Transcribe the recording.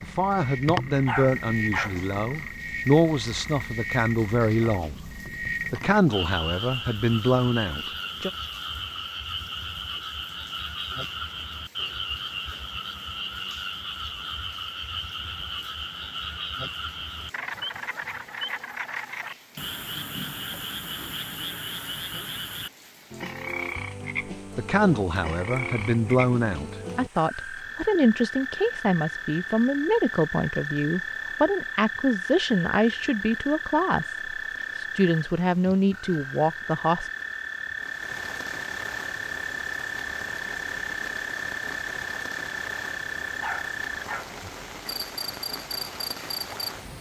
The fire had not then burnt unusually low, nor was the snuff of the candle very long. The candle, however, had been blown out. The candle, however, had been blown out. I thought, what an interesting case I must be from a medical point of view. What an acquisition I should be to a class. Students would have no need to walk the hospital.